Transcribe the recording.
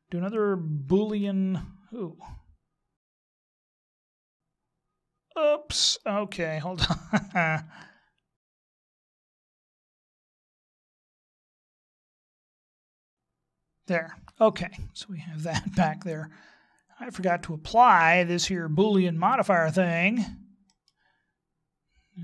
Do another Boolean. Ooh. Oops. Okay, hold on. There. Okay, so we have that back there. I forgot to apply this here Boolean modifier thing.